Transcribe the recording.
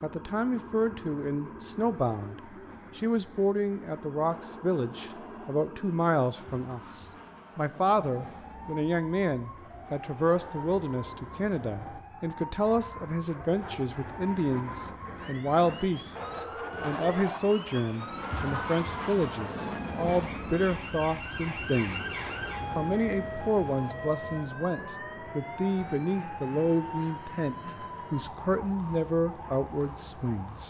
At the time referred to in Snowbound, she was boarding at the Rocks village, about 2 miles from us. My father, when a young man, had traversed the wilderness to Canada and could tell us of his adventures with Indians and wild beasts, and of his sojourn in the French villages, all bitter thoughts and things. How many a poor one's blessings went with thee beneath the low green tent, whose curtain never outward swings.